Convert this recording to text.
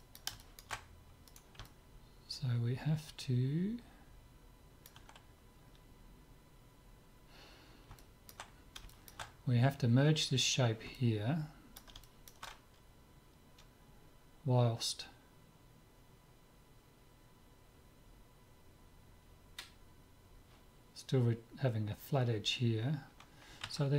So we have to merge this shape here whilst still having a flat edge here. So then